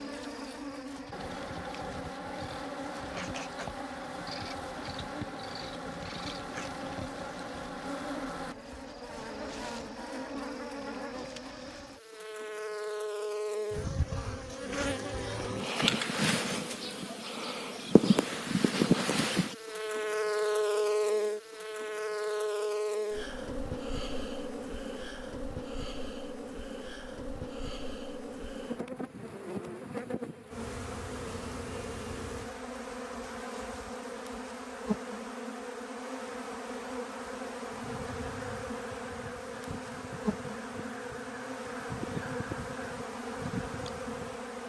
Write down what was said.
(no speech)